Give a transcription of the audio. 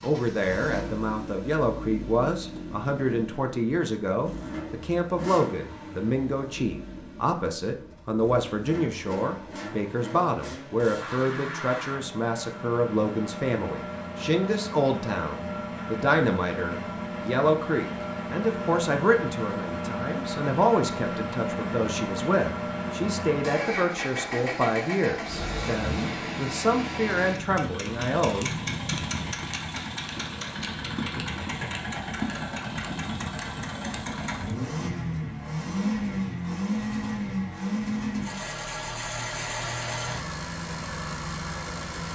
Over there at the mouth of Yellow Creek was, 120 years ago, the camp of Logan, the Mingo chief. Opposite, on the West Virginia shore, Baker's Bottom, where occurred the treacherous massacre of Logan's family. Shingis Old Town, the Dynamiter, Yellow Creek. And of course I've written to her many times, and have always kept in touch with those she was with. She stayed at the Berkshire School 5 years. Then, with some fear and trembling, I own,